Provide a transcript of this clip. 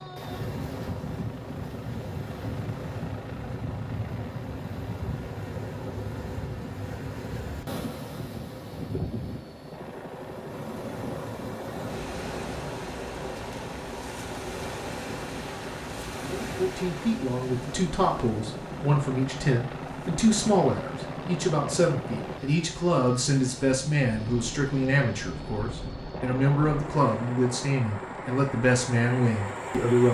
Feet long with 2 top pulls, one from each tent, and 2 small ladders, each about 7 feet. And each club sent its best man, who was strictly an amateur, of course, and a member of the club in good standing, and let the best man win. The other